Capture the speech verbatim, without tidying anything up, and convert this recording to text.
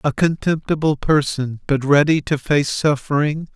a contemptible person but ready to face suffering,